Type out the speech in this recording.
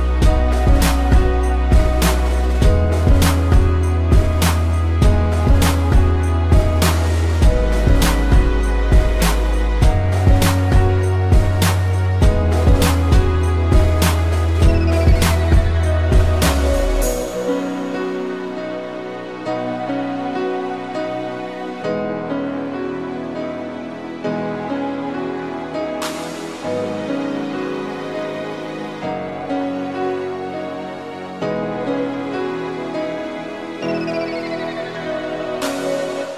(no speech)